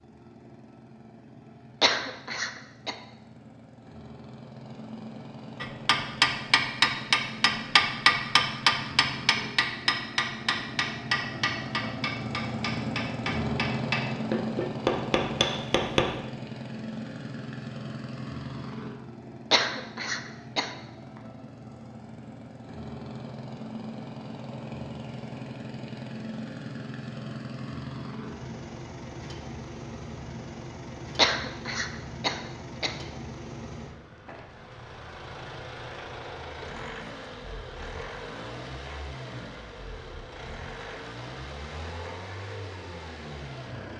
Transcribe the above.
(no speech)